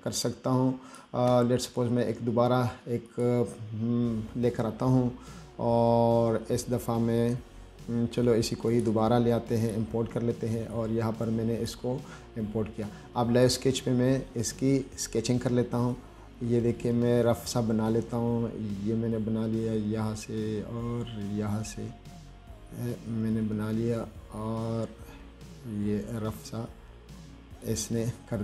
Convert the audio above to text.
कर सकता हूँ। लेट्स सपोज मैं दोबारा एक लेकर आता हूँ और इस दफ़ा में चलो इसी को ही दोबारा ले आते हैं, इंपोर्ट कर लेते हैं और यहाँ पर मैंने इसको इंपोर्ट किया। अब लाइव स्केच पे मैं इसकी स्केचिंग कर लेता हूँ। ये देखिए मैं रफ सा बना लेता हूँ। ये मैंने बना लिया यहाँ से और यहाँ से मैंने बना लिया और ये रफ सा इसने कर